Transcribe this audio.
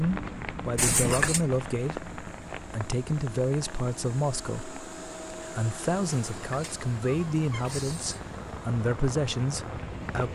by the Dorogomilov Gate and taken to various parts of Moscow, and thousands of carts conveyed the inhabitants and their possessions